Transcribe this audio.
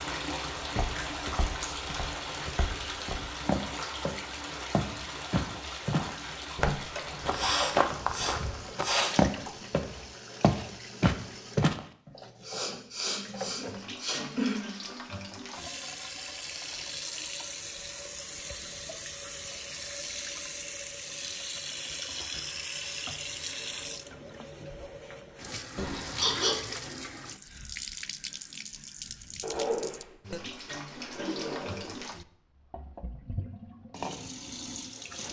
(no speech)